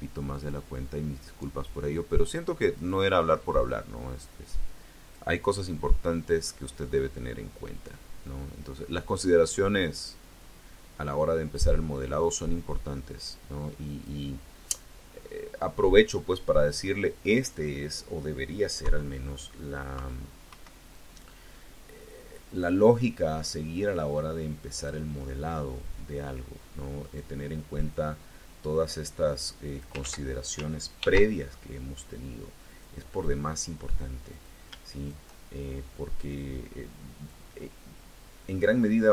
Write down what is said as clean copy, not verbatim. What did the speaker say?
poquito más de la cuenta y mis disculpas por ello, pero siento que no era hablar por hablar, ¿no? Hay cosas importantes que usted debe tener en cuenta, ¿no? Entonces, las consideraciones a la hora de empezar el modelado son importantes, ¿no? Y aprovecho pues para decirle, es o debería ser al menos la lógica a seguir a la hora de empezar el modelado de algo, ¿no? Tener en cuenta todas estas consideraciones previas que hemos tenido es por demás importante, ¿sí? Porque en gran medida